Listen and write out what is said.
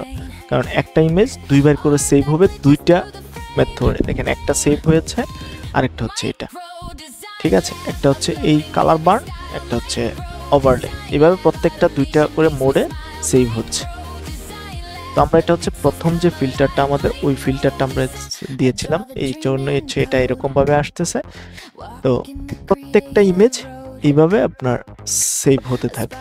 কারণ একটা ইমেজ দুইবার করে সেভ হবে দুইটা মেথডে। দেখেন একটা সেভ হয়েছে, আরেকটা হচ্ছে এটা, ঠিক আছে? একটা হচ্ছে এই কালার বার্ন, একটা হচ্ছে ওভারলে। এইভাবে প্রত্যেকটা দুইটা করে মোডে সেভ হচ্ছে। তো আমরা এটা হচ্ছে প্রথম যে ফিল্টারটা আমাদের, ওই ফিল্টারটা আমরা দিয়েছিলাম, এই জন্য হচ্ছে এটা এরকমভাবে আসতেছে। তো প্রত্যেকটা ইমেজ এইভাবে আপনার সেভ হতে থাকে।